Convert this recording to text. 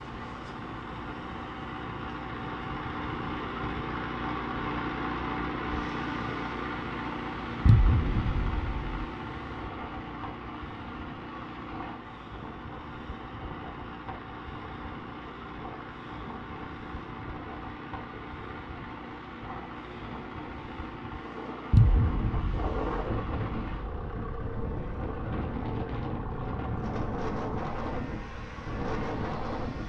(no speech)